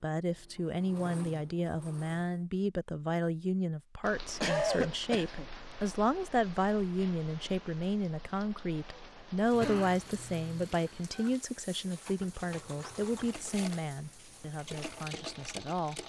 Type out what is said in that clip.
But if to anyone the idea of a man be but the vital union of parts in a certain shape, as long as that vital union and shape remain in a concrete, no otherwise the same, but by a continued succession of fleeting particles, it will be the same man. They have no consciousness at all.